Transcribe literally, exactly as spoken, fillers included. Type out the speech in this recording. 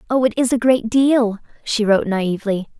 "Oh, it is a great deal," she wrote naively.